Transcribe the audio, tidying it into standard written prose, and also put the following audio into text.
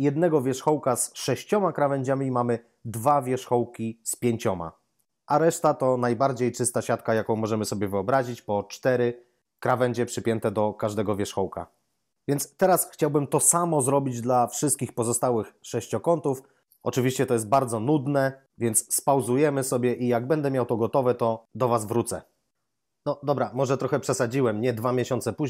jednego wierzchołka z 6 krawędziami i mamy 2 wierzchołki z 5. A reszta to najbardziej czysta siatka, jaką możemy sobie wyobrazić, po 4 krawędzie przypięte do każdego wierzchołka. Więc teraz chciałbym to samo zrobić dla wszystkich pozostałych 6-kątów. Oczywiście to jest bardzo nudne, więc spauzujemy sobie i jak będę miał to gotowe, to do Was wrócę. No dobra, może trochę przesadziłem, nie 2 miesiące później,